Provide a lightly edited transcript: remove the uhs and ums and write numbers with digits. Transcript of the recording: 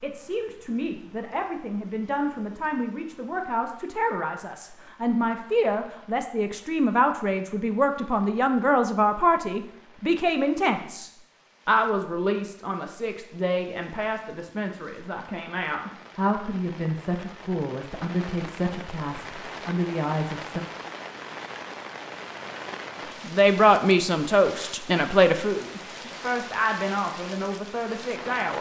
It seemed to me that everything had been done from the time we reached the workhouse to terrorize us, and my fear, lest the extreme of outrage would be worked upon the young girls of our party, became intense. I was released on the 6th day and passed the dispensary as I came out. How could he have been such a fool as to undertake such a task under the eyes of some... They brought me some toast and a plate of food. First, I'd been offered in over 36 hours.